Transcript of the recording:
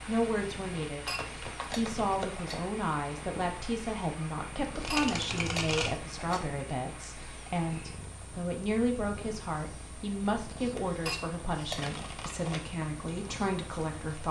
No words were needed. He saw with his own eyes that Laptisa had not kept the promise she had made at the strawberry beds, and, though it nearly broke his heart, he must give orders for her punishment, he said mechanically, trying to collect her thoughts.